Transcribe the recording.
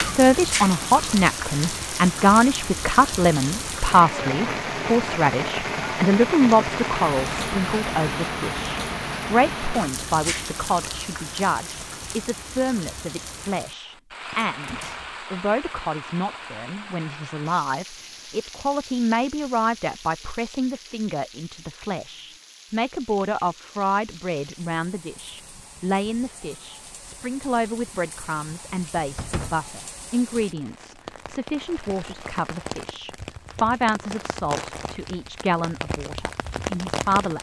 Serve it on a hot napkin and garnish with cut lemon, parsley, horseradish, and a little lobster coral sprinkled over the fish. Great point by which the cod should be judged is the firmness of its flesh, and although the cod is not firm when it is alive, its quality may be arrived at by pressing the finger into the flesh. Make a border of fried bread round the dish, lay in the fish, sprinkle over with breadcrumbs and baste with butter. Ingredients: sufficient water to cover the fish, 5 ounces of salt to each gallon of water. In his fatherland,